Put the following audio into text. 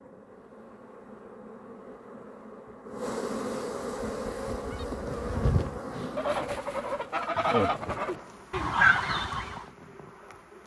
(no speech)